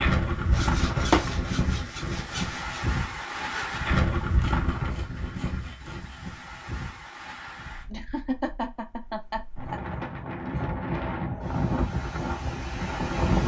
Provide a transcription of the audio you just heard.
(no speech)